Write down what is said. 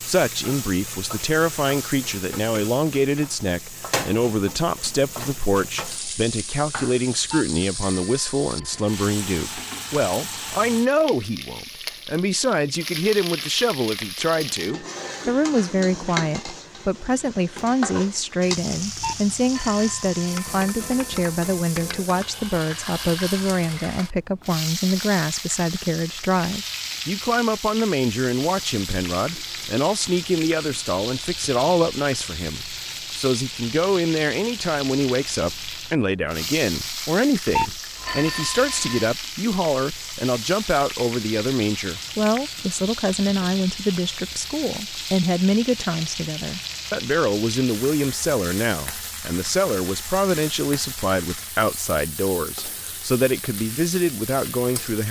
Such, in brief, was the terrifying creature that now elongated its neck, and over the top step of the porch bent a calculating scrutiny upon the wistful and slumbering Duke. "Well, I know he won't. And besides, you could hit him with the shovel if he tried to." The room was very quiet, but presently Phronsie strayed in, and seeing Polly studying, climbed up in a chair by the window to watch the birds hop over the veranda and pick up worms in the grass beside the carriage drive. "You climb up on the manger and watch him, Penrod, and I'll sneak in the other stall and fix it all up nice for him, so as he can go in there any time when he wakes up and lay down again, or anything. And if he starts to get up, you holler, and I'll jump out over the other manger." Well, this little cousin and I went to the district school, and had many good times together. That barrel was in the Williams cellar now, and the cellar was providentially supplied with outside doors, so that it could be visited without going through the